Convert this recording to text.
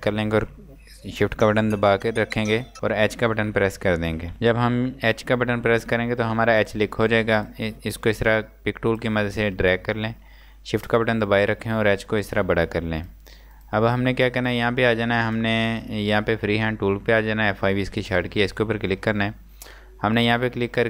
कर लेंगे और शिफ्ट का बटन दबा के रखेंगे और एच का बटन प्रेस कर देंगे। जब हम एच का बटन प्रेस करेंगे तो हमारा एच लिख हो जाएगा। इसको इस तरह पिक टूल की मदद से ड्रैग कर लें, शिफ्ट का बटन दबाए रखें और एच को इस तरह बड़ा कर लें। अब हमने क्या करना है, यहाँ पे आ जाना है, हमने यहाँ पे फ्री हैंड टूल पे आ जाना है, F5 इसकी शॉर्ट की है, इसके ऊपर क्लिक करना है। हमने यहाँ पे क्लिक